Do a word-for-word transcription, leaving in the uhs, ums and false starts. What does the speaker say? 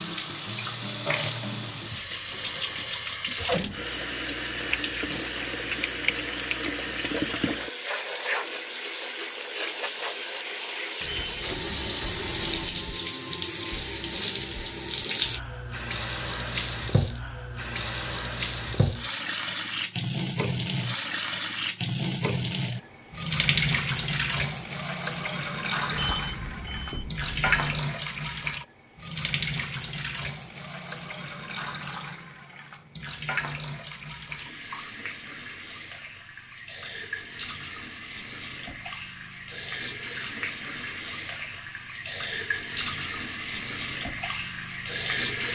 (no speech)